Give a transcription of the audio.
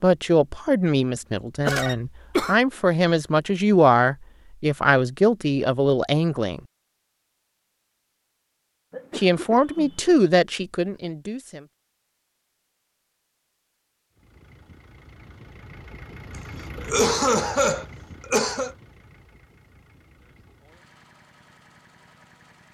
But you'll pardon me, Miss Middleton, and I'm for him as much as you are, if I was guilty of a little angling. She informed me, too, that she couldn't induce him.